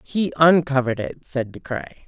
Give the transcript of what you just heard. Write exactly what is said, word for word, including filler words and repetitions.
He uncovered it, said De Cray.